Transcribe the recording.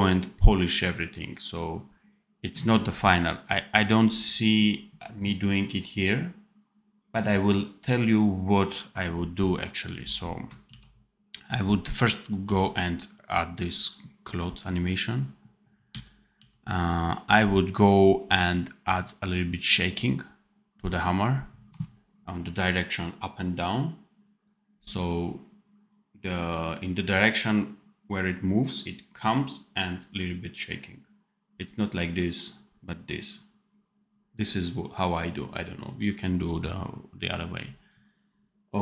and polish everything. So it's not the final. I don't see me doing it here, but I will tell you what I would do actually. So I would first go and add this cloth animation. I would go and add a little bit shaking to the hammer on the direction up and down. So in the direction where it moves, it comes and a little bit shaking. It's not like this, but this. This is how I do. I don't know. You can do the other way.